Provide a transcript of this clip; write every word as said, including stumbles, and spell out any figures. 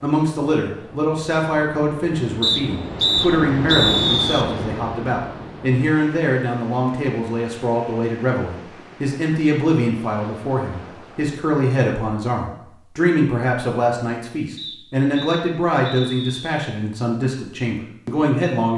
Amongst the litter, little sapphire-colored finches were feeding, twittering merrily to themselves as they hopped about, and here and there down the long tables lay a sprawled belated reveler, his empty oblivion file before him, his curly head upon his arm, dreaming perhaps of last night's feast, and a neglected bride dozing dispassionate in some distant chamber, going headlong